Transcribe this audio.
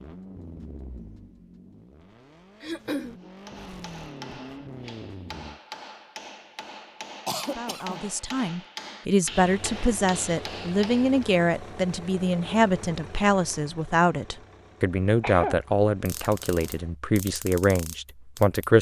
About all this time, it is better to possess it, living in a garret, than to be the inhabitant of palaces without it. There could be no doubt that all had been calculated and previously arranged. Monte Cristo